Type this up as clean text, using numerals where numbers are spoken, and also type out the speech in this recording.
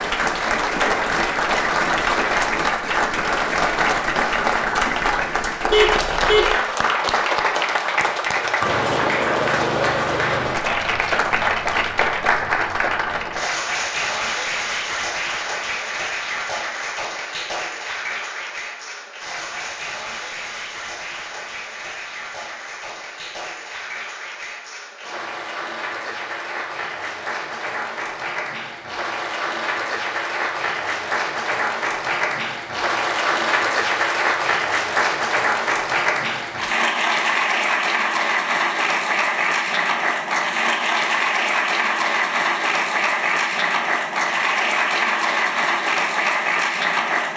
(no speech)